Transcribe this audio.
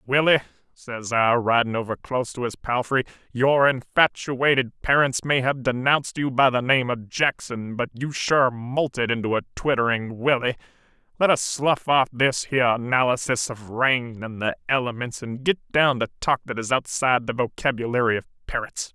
"Willie," says I, riding over close to his palfrey, "your infatuated parents may have denounced you by the name of Jackson, but you sure molted into a twittering Willie. Let us slough off this here analysis of rain and the elements and get down to talk that is outside the vocabulary of parrots."